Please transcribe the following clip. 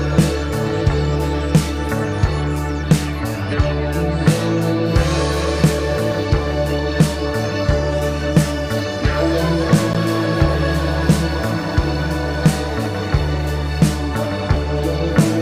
(no speech)